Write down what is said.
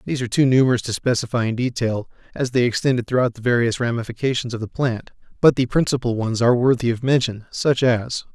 These are too numerous to specify in detail, as they extended throughout the various ramifications of the plant, but the principal ones are worthy of mention, such as